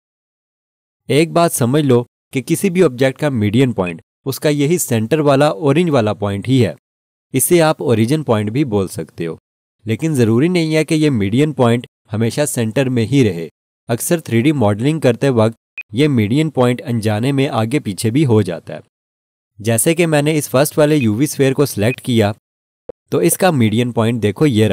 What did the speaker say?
एक बात समझ लो कि किसी भी ऑब्जेक्ट का मीडियन पॉइंट उसका यही सेंटर वाला ऑरेंज वाला पॉइंट ही है। इसे आप ओरिजिन पॉइंट भी बोल सकते हो, लेकिन ज़रूरी नहीं है कि ये मीडियन पॉइंट हमेशा सेंटर में ही रहे। अक्सर 3D मॉडलिंग करते वक्त ये मीडियन पॉइंट अनजाने में आगे पीछे भी हो जाता है। जैसे कि मैंने इस फर्स्ट वाले UV स्फीयर को सिलेक्ट किया तो इसका मीडियन पॉइंट देखो ये